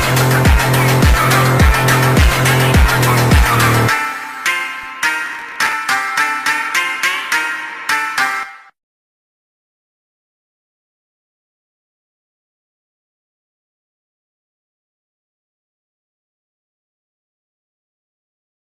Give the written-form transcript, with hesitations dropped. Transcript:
(no speech)